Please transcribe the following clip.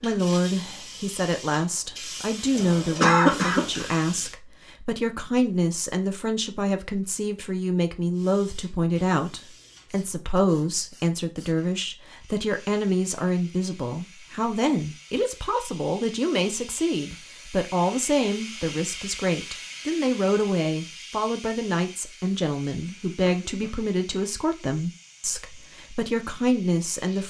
"My lord," he said at last, "I do know the road for which you ask, but your kindness and the friendship I have conceived for you make me loath to point it out." "And suppose," answered the dervish, "that your enemies are invisible. How then? It is possible that you may succeed, but all the same the risk is great." Then they rode away, followed by the knights and gentlemen, who begged to be permitted to escort them. "But your kindness and the